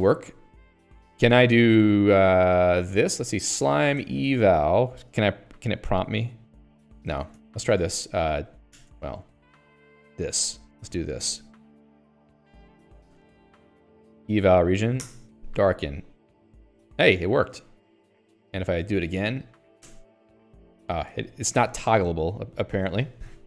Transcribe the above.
work. Can I do this? Let's see, slime eval. Can it prompt me? No. Let's try this. Well, this. Let's do this. Eval region, darken. Hey, it worked. And if I do it again, it's not toggleable apparently.